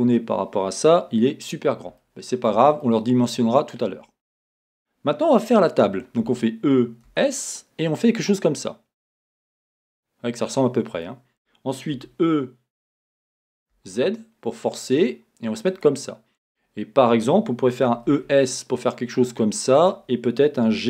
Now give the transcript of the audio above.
par rapport à ça, il est super grand. Mais c'est pas grave, on leur dimensionnera tout à l'heure. Maintenant, on va faire la table. Donc on fait E, S, et on fait quelque chose comme ça. Avec ça ressemble à peu près. Hein. Ensuite, E, Z, pour forcer, et on va se mettre comme ça. Et par exemple, on pourrait faire un ES pour faire quelque chose comme ça, et peut-être un G